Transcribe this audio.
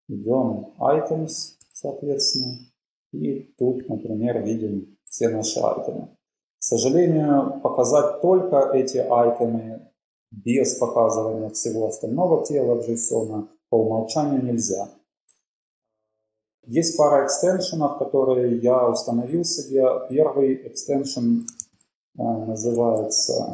Введем items, соответственно. И тут, например, видим все наши айтемы. К сожалению, показать только эти айтемы без показывания всего остального тела JSON по умолчанию нельзя. Есть пара экстеншенов, которые я установил себе. Первый экстеншн называется